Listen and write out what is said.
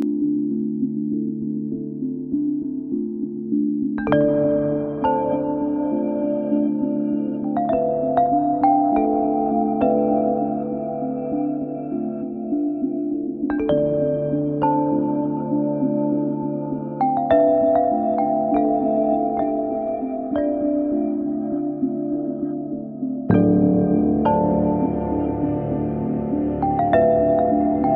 (no speech)